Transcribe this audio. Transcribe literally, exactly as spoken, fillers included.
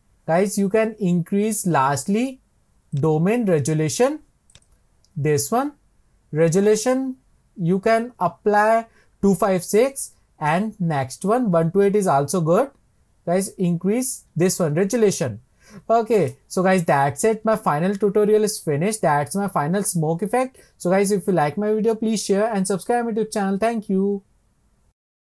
Guys, you can increase lastly domain resolution. This one resolution you can apply two fifty-six, and next one one twenty-eight is also good. Guys, increase this one resolution. Okay, so guys, that's it. My final tutorial is finished. That's my final smoke effect. So guys, if you like my video, please share and subscribe my YouTube channel. Thank you.